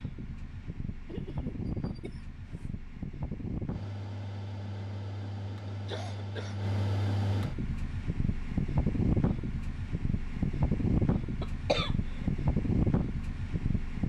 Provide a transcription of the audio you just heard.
(no speech)